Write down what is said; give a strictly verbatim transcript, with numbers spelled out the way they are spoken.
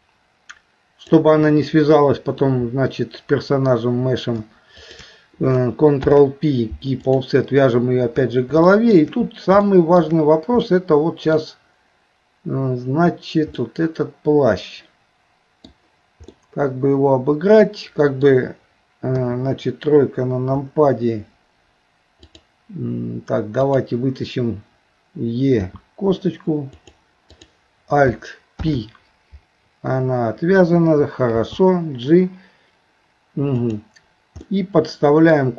Чтобы она не связалась потом, значит, с персонажем мешем, контрол-P, Keep Offset, вяжем ее опять же к голове. И тут самый важный вопрос, это вот сейчас, значит, вот этот плащ. Как бы его обыграть, как бы, значит, тройка на нампаде. Так, давайте вытащим E косточку, Alt-P. Она отвязана, хорошо, G. Угу. И подставляем